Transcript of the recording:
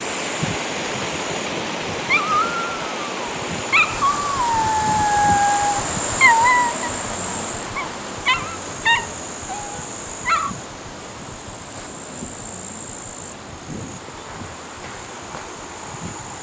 (no speech)